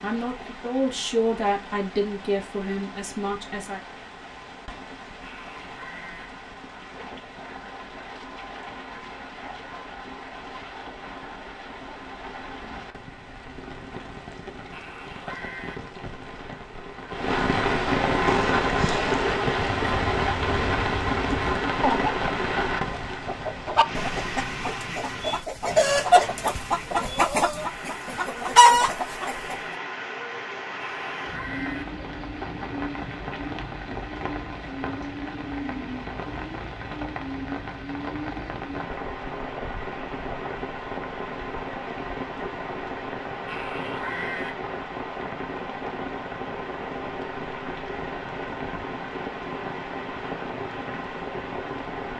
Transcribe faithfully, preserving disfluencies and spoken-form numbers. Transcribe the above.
I'm not at all sure that I didn't care for him as much as I...